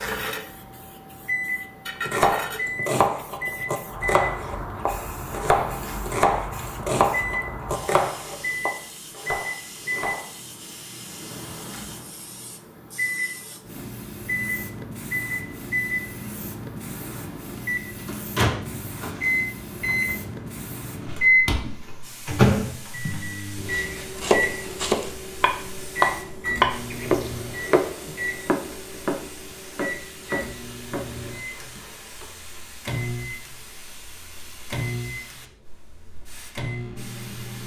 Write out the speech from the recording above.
(no speech)